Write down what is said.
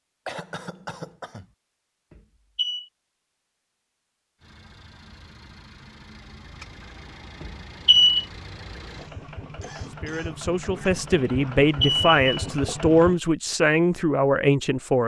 Spirit of social festivity bade defiance to the storms which sang through our ancient forest.